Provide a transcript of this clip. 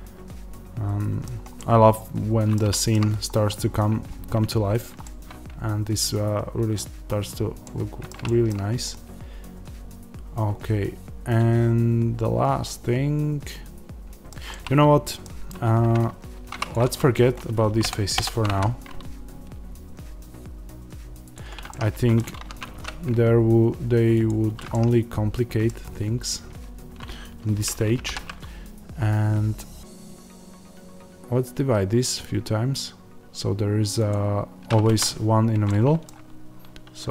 I love when the scene starts to come to life, and this really starts to look really nice. Okay, and the last thing, you know what, let's forget about these faces for now. I think they would only complicate things in this stage, and let's divide this a few times so there is always one in the middle. So